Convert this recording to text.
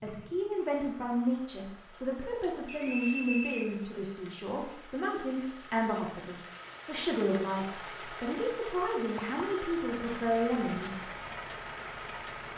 a scheme invented by nature for the purpose of sending human beings to the seashore, the mountains, and the hospital. The sugar of life. But it is surprising how many people prefer lemons.